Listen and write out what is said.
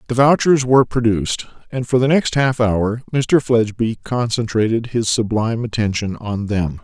The vouchers were produced, and for the next half hour Mr. Fledgeby concentrated his sublime attention on them.